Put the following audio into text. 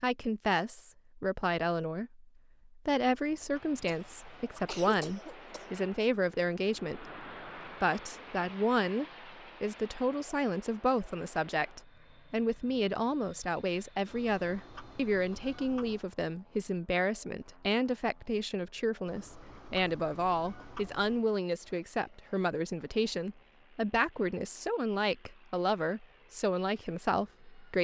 "I confess," replied Eleanor, "that every circumstance, except one, is in favor of their engagement, but that one is the total silence of both on the subject, and with me it almost outweighs every other. Behavior in taking leave of them, his embarrassment and affectation of cheerfulness, and above all, his unwillingness to accept her mother's invitation, a backwardness so unlike a lover, so unlike himself,